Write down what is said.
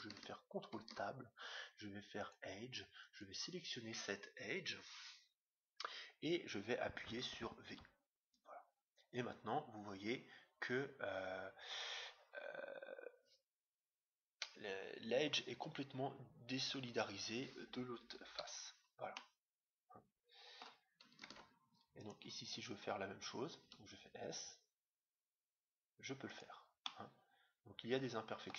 je vais faire CTRL Tab, je vais faire Edge, je vais sélectionner cet Edge et je vais appuyer sur V. Voilà. Et maintenant vous voyez que l'Edge est complètement désolidarisé de l'autre face. Voilà. Et donc ici, si je veux faire la même chose, donc je fais S, je peux le faire. Donc il y a des imperfections.